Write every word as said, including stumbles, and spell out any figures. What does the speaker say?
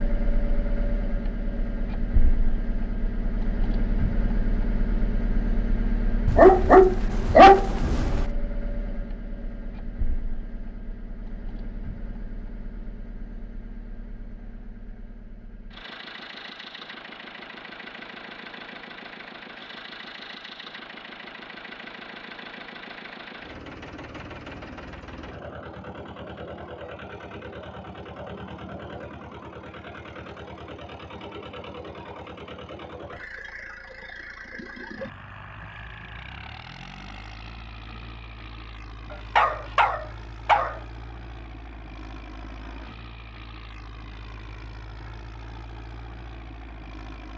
(no speech)